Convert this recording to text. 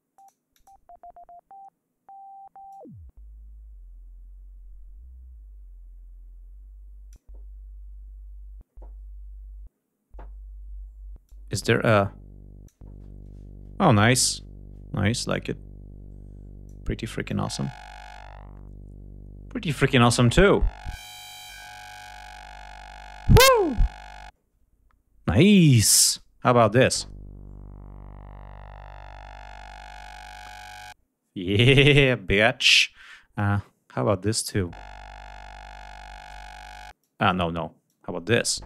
Is there a... Oh, nice. Nice, like it. Pretty freaking awesome. Pretty freaking awesome too. Woo! Nice. How about this? Yeah, bitch. How about this too? No. How about this?